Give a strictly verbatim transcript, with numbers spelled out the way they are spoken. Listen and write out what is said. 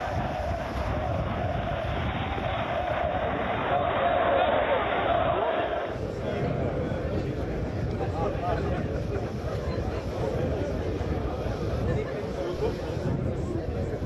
(no speech)